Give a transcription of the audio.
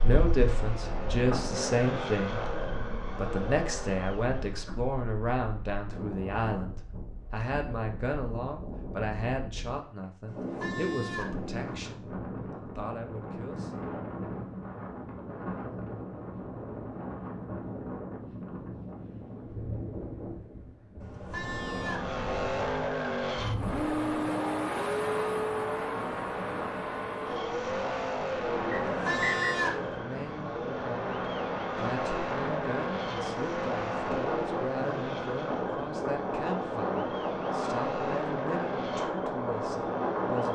No difference, just the same thing. But the next day I went exploring around down through the island. I had my gun along, but I hadn't shot nothing. It was for protection. Thought I would kill someone.